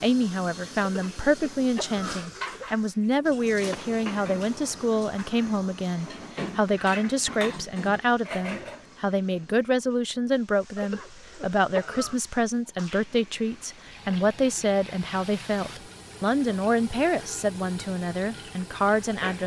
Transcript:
Amy, however, found them perfectly enchanting, and was never weary of hearing how they went to school and came home again, how they got into scrapes and got out of them, how they made good resolutions and broke them, about their Christmas presents and birthday treats, and what they said and how they felt. "London or in Paris," said one to another, and cards and addresses